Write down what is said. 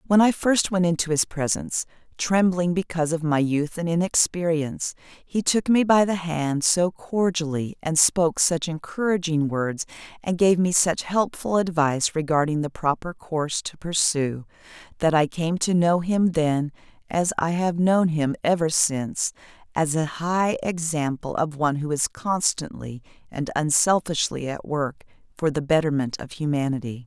When I first went into his presence, trembling because of my youth and inexperience, he took me by the hand so cordially and spoke such encouraging words and gave me such helpful advice regarding the proper course to pursue, that I came to know him then, as I have known him ever since, as a high example of one who is constantly and unselfishly at work for the betterment of humanity.